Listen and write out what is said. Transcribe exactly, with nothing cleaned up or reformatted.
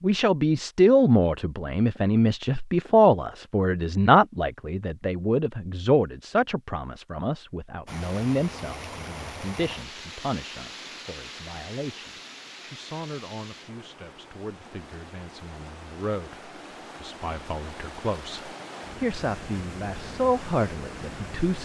We shall be still more to blame if any mischief befall us, for it is not likely that they would have extorted such a promise from us without knowing themselves to be in a condition to punish us for its violation. She sauntered on a few steps toward the figure advancing along the road. The spy followed her close. Hirsaf laughed so heartily that the two